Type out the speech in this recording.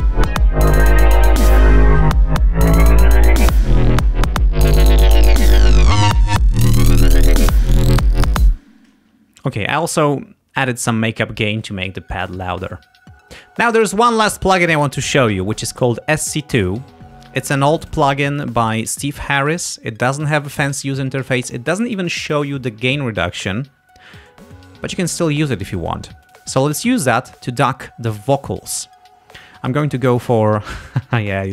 Okay, I also added some makeup gain to make the pad louder. Now there's one last plugin I want to show you, which is called SC2. It's an old plugin by Steve Harris. It doesn't have a fancy user interface. It doesn't even show you the gain reduction, but you can still use it if you want. So let's use that to duck the vocals. I'm going to go for, yeah,